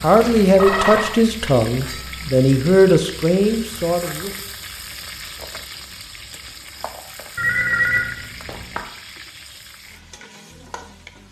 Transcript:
Hardly had it touched his tongue than he heard a strange sort of whistle.